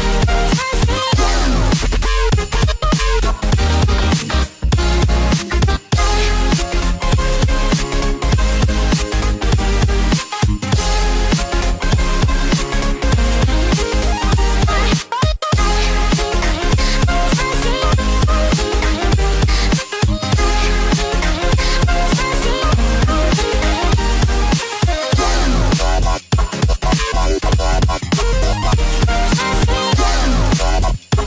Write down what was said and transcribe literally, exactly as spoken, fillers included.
(no speech)